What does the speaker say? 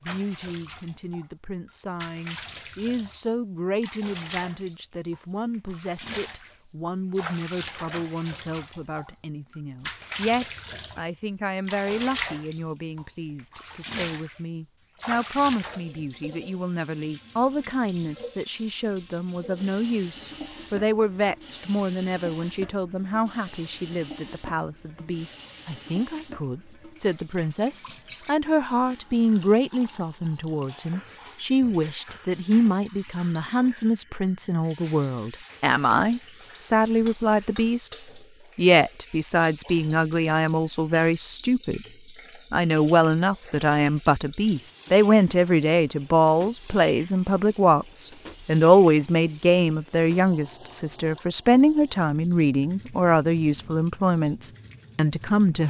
Beauty, continued the prince, sighing, is so great an advantage that if one possessed it, one would never trouble oneself about anything else. Yet, I think I am very lucky in your being pleased to stay with me. Now promise me, Beauty, that you will never leave. All the kindness that she showed them was of no use, for they were vexed more than ever when she told them how happy she lived at the palace of the Beast. I think I could, said the princess, and her heart being greatly softened towards him, she wished that he might become the handsomest prince in all the world. Am I? Sadly replied the Beast. Yet, besides being ugly, I am also very stupid. I know well enough that I am but a beast. They went every day to balls, plays, and public walks, and always made game of their youngest sister for spending her time in reading or other useful employments, and to come to